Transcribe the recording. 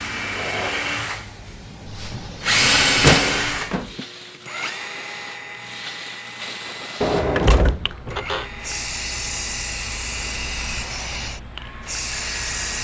(no speech)